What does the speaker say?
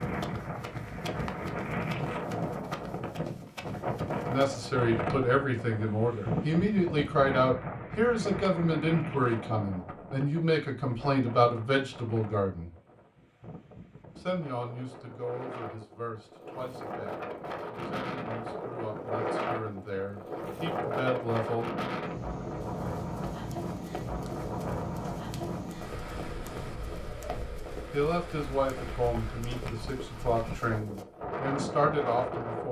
necessary to put everything in order. He immediately cried out, "Here's a government inquiry coming, and you make a complaint about a vegetable garden." Semyon used to go over his verse twice a day. Semyon screw up nuts here and there, keep the bed level. He left his wife at home to meet the 6 o'clock train and started off to the